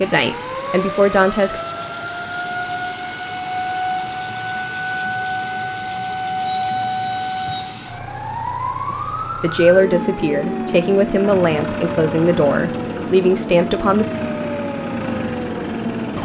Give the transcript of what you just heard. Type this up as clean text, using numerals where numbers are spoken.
Good night. And before Dantes... The jailer disappeared, taking with him the lamp and closing the door, leaving stamped upon the